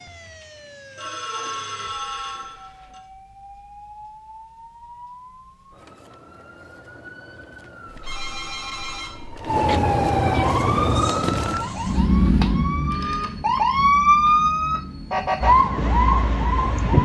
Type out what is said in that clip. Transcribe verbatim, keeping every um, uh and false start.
(no speech)